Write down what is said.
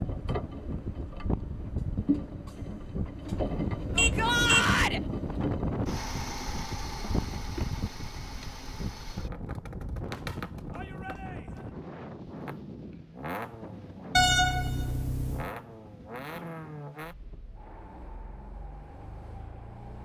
(no speech)